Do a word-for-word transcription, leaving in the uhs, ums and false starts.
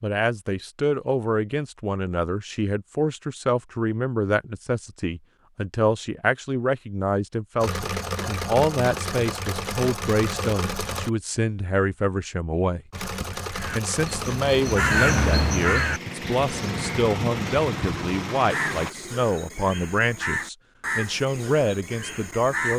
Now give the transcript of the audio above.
But as they stood over against one another, she had forced herself to remember that necessity until she actually recognized and felt it. And all that space was cold gray stone. She would send Harry Feversham away. And since the May was late that year, its blossoms still hung delicately white like snow upon the branches, and shone red against the dark